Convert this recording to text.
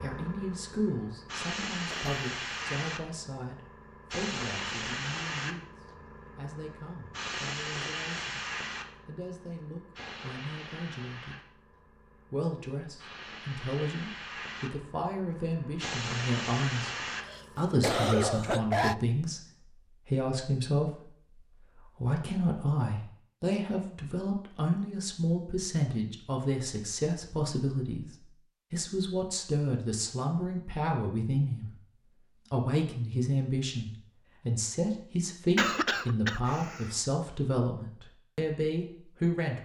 Our Indian schools sometimes publish side-by-side photographs of Indian youths as they come from the reservation, and as they look when they are graduated, well-dressed, intelligent, with the fire of ambition in their eyes. Others can do such wonderful things, he asked himself. Why cannot I? They have developed only a small percentage of their success possibilities. This was what stirred the slumbering power within him, awakened his ambition, and set his feet in the path of self-development. There be who rent